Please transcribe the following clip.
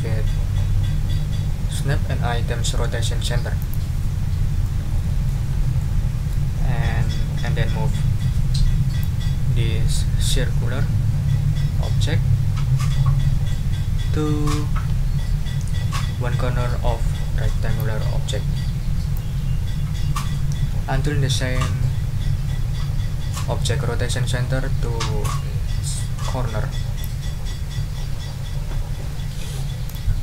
get snap and items rotation center, and then move this circular object to one corner of rectangular object until the same object rotation center to corner.